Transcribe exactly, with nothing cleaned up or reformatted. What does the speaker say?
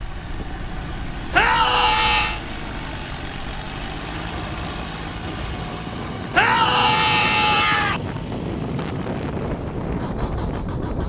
(no speech)